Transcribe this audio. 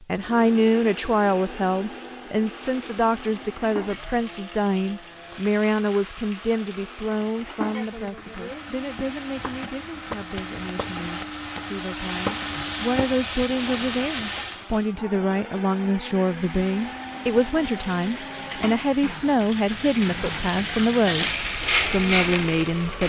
At high noon a trial was held, and since the doctors declared that the prince was dying, Mariana was condemned to be thrown from the precipice. Then it doesn't make any difference how big a nation is, he replied. What are those buildings over there? Pointing to the right along the shore of the bay. It was winter time, and a heavy snow had hidden the footpaths and the road. Some lovely maiden said